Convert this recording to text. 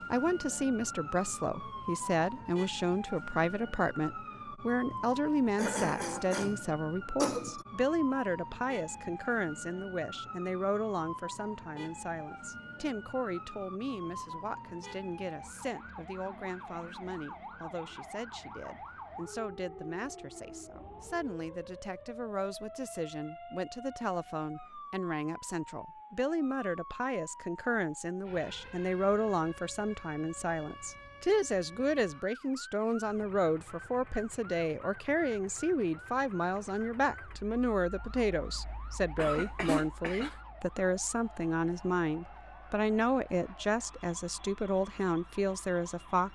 "I want to see Mr. Breslow," he said, and was shown to a private apartment where an elderly man sat studying several reports. Billy muttered a pious concurrence in the wish, and they rode along for some time in silence. "Tim Corey told me Mrs. Watkins didn't get a cent of the old grandfather's money, although she said she did, and so did the master say so." Suddenly, the detective arose with decision, went to the telephone, and rang up Central. Billy muttered a pious concurrence in the wish, and they rode along for some time in silence. "'Tis as good as breaking stones on the road for 4 pence a day, or carrying seaweed 5 miles on your back to manure the potatoes," said Billy, mournfully. "That there is something on his mind, but I know it just as a stupid old hound feels there is a fox